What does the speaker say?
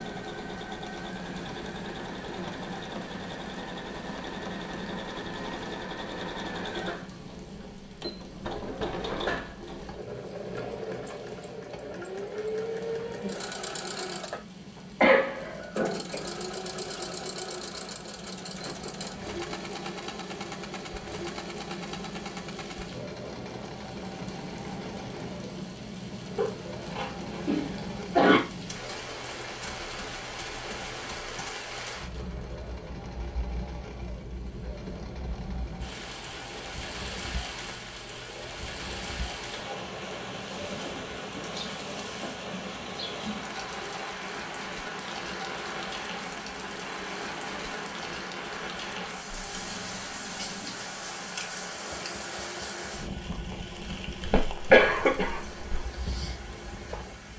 (no speech)